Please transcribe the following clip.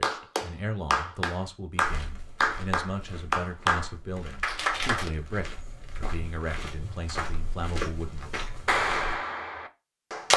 and ere long the loss will be gained, inasmuch as a better class of building, chiefly of brick, are being erected in place of the inflammable wooden.